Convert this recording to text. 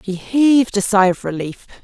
He heaved a sigh of relief.